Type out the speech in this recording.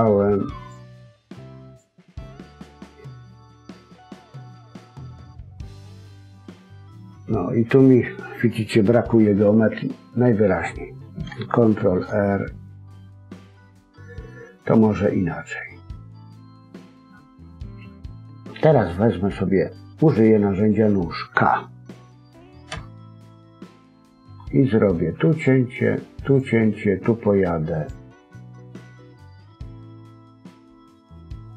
ouais. No i tu mi, widzicie, brakuje geometrii najwyraźniej. Ctrl R. To może inaczej. Teraz wezmę sobie, użyję narzędzia nóż K. I zrobię tu cięcie, tu pojadę.